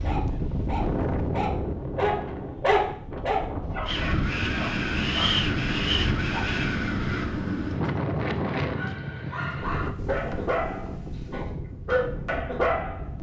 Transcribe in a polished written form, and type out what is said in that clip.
(no speech)